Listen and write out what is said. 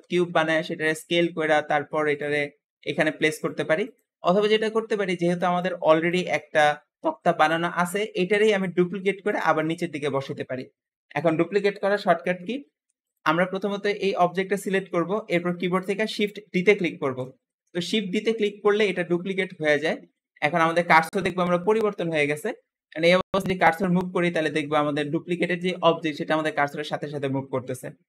Cube বানায় সেটারে scale কইরা তারপর এটারে এখানে প্লেস করতে পারি, অথবা যেটা করতে পারি যেহেতু আমাদের অলরেডি একটা তক্তা বানানো আছে এটারই আমি ডুপ্লিকেট করে আবার নিচের দিকে বসাতে পারি। এখন ডুপ্লিকেট করার শর্টকাট কি, আমরা প্রথমত এই অবজেক্টটা সিলেক্ট করব, এরপর কিবোর্ড থেকে শিফট ডিতে ক্লিক করব। তো শিফট ডিতে ক্লিক করলে এটা ডুপ্লিকেট হয়ে যায়। এখন আমাদের কার্সর দেখবো আমরা পরিবর্তন হয়ে গেছে। এই অবস্থায় যদি কার্সর মুভ করি তাহলে দেখবো আমাদের ডুপ্লিকেটের যে অবজেক্ট সেটা আমাদের কার্সরের সাথে সাথে মুভ করতেছে।